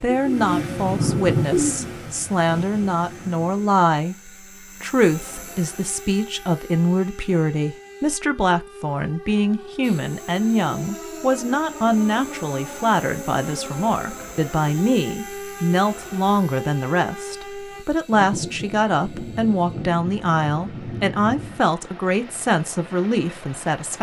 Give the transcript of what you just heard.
Bear not false witness, slander not nor lie. Truth is the speech of inward purity. Mr. Blackthorne, being human and young, was not unnaturally flattered by this remark, that by me knelt longer than the rest. But at last she got up and walked down the aisle, and I felt a great sense of relief and satisfaction.